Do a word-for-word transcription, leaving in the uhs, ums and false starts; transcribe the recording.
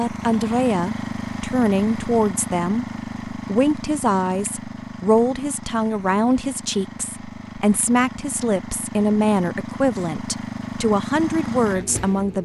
Andrea, turning towards them, winked his eyes, rolled his tongue around his cheeks, and smacked his lips in a manner equivalent to a hundred words among the